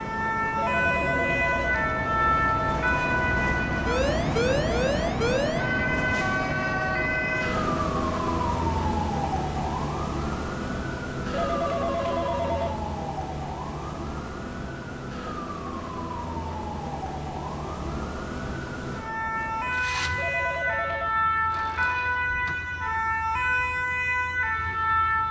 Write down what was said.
(no speech)